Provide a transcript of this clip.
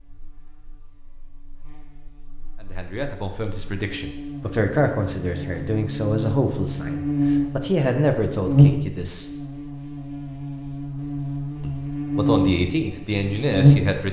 And Henrietta confirmed his prediction. But Carr considered her doing so as a hopeful sign, but he had never told Katie this. But on the 18th, the engineers he had predicted